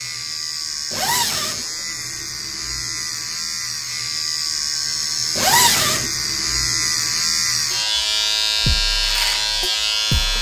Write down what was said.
(no speech)